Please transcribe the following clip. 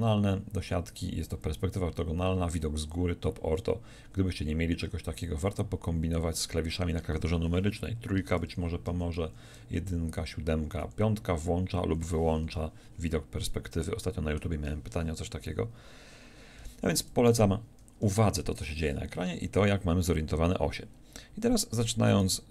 do siatki, jest to perspektywa ortogonalna, widok z góry, top orto. Gdybyście nie mieli czegoś takiego, warto pokombinować z klawiszami na klawiaturze numerycznej. 3 być może pomoże, 1, 7, 5 włącza lub wyłącza widok perspektywy. Ostatnio na YouTube miałem pytanie o coś takiego. A więc polecam uwadze to, co się dzieje na ekranie i to, jak mamy zorientowane osie. I teraz zaczynając